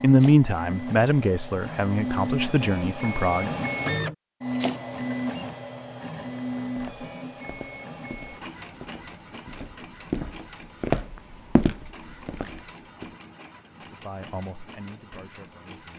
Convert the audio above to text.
In the meantime, Madame Goesler, having accomplished the journey from Prague, by almost any departure from